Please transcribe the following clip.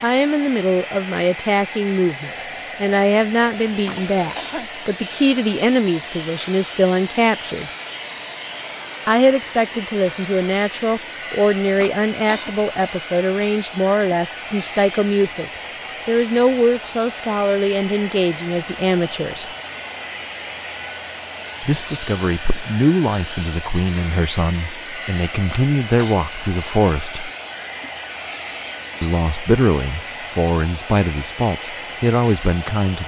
I am in the middle of my attacking movement, and I have not been beaten back, but the key to the enemy's position is still uncaptured. I had expected to listen to a natural, ordinary, unactable episode arranged more or less in stichomuthics. There is no work so scholarly and engaging as the amateur's. This discovery put new life into the Queen and her son, and they continued their walk through the forest. He was lost bitterly, for in spite of his faults, he had always been kind to